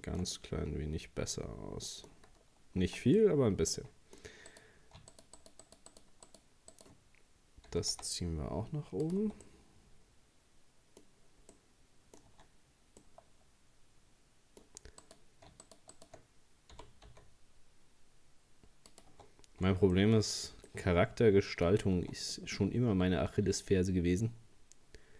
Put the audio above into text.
ganz klein wenig besser aus. Nicht viel, aber ein bisschen. Das ziehen wir auch nach oben. Mein Problem ist, Charaktergestaltung ist schon immer meine Achillesferse gewesen.